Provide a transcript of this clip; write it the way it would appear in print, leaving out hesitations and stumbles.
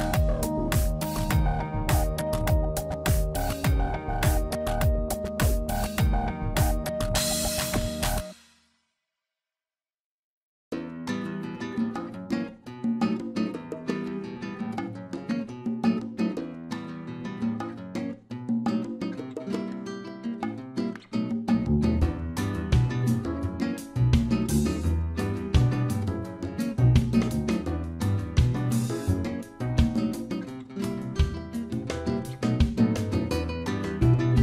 (no speech)